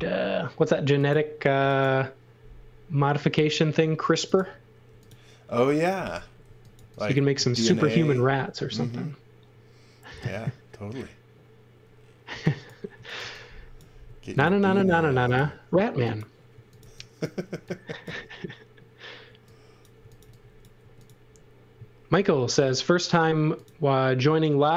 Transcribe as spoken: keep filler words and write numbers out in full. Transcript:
uh, what's that genetic uh, modification thing, CRISPR? Oh yeah, like so you can make some D N A. Superhuman rats or something. Mm-hmm. Yeah, totally. Na na na na na na na na Ratman. Michael says, first time uh, joining live.